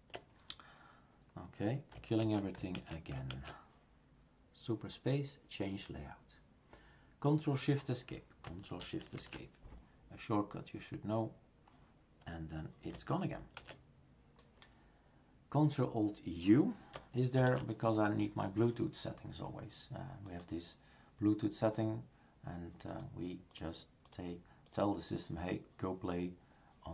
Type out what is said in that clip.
Okay, killing everything again. Super space, change layout. Control Shift Escape, Control Shift Escape. A shortcut you should know, and then it's gone again. Control Alt U is there because I need my Bluetooth settings always. We have this Bluetooth setting, and we just tell the system, hey, go play